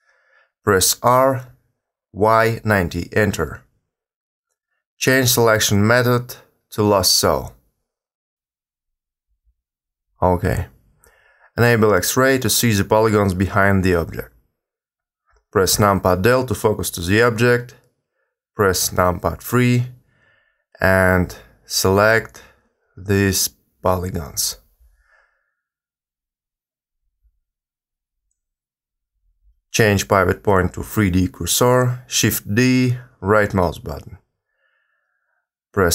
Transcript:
Press R, Y90, enter. Change selection method to lasso. OK. Enable X-ray to see the polygons behind the object. Press numpad del to focus to the object. Press numpad 3 and select these polygons. Change pivot point to 3D cursor, Shift D, right mouse button.